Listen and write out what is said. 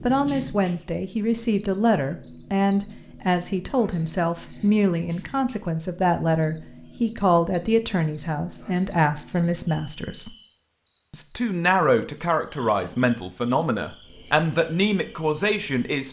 But on this Wednesday he received a letter, and, as he told himself, merely in consequence of that letter, he called at the attorney's house and asked for Miss Masters. It's too narrow to characterize mental phenomena, and that mnemic causation is